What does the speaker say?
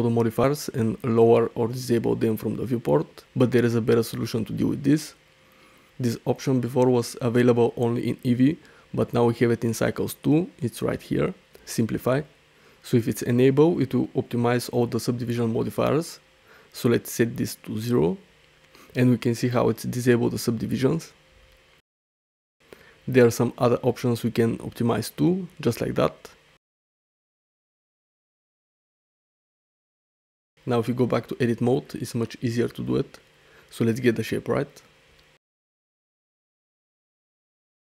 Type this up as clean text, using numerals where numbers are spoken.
the modifiers and lower or disable them from the viewport, but there is a better solution to deal with this. This option before was available only in Eevee, but now we have it in Cycles too. It's right here, Simplify. So if it's enabled, it will optimize all the subdivision modifiers. So let's set this to 0, and we can see how it's disabled the subdivisions. There are some other options we can optimize too, just like that. Now if you go back to edit mode, it's much easier to do it. So let's get the shape right.